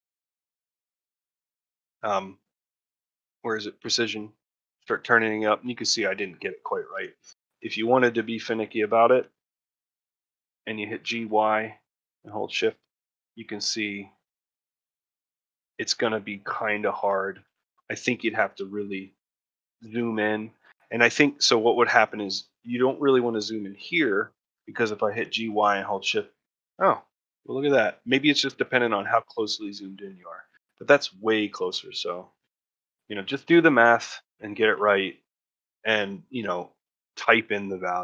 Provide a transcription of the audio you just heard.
Where is it? Precision. Start turning it up, and you can see I didn't get it quite right. If you wanted to be finicky about it, and you hit GY and hold Shift, you can see it's going to be kind of hard. I think you'd have to really zoom in. And I think, so what would happen is you don't really want to zoom in here, because if I hit GY and hold Shift, oh, well, look at that. Maybe it's just dependent on how closely zoomed in you are. But that's way closer. So, just do the math and get it right, and, type in the value.